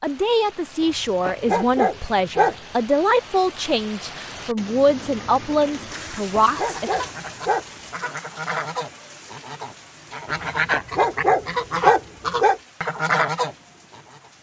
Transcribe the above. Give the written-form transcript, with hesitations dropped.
A day at the seashore is one of pleasure, a delightful change from woods and uplands to rocks and